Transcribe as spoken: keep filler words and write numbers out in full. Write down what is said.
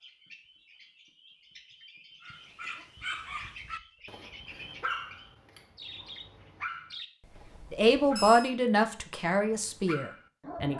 Able-bodied enough to carry a spear, and he